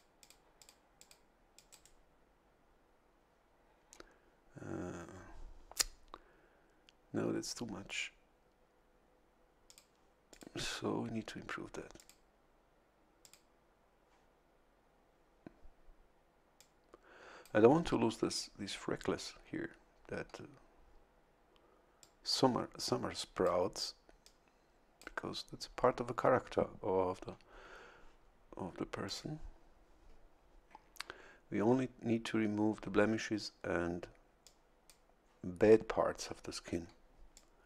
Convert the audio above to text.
No, that's too much. So we need to improve that. I don't want to lose this freckles here. That summer sprouts, because that's part of the character of the person. We only need to remove the blemishes and bad parts of the skin.